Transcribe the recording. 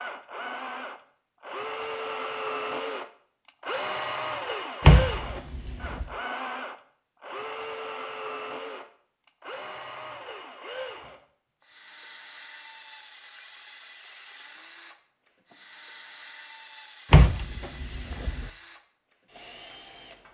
(no speech)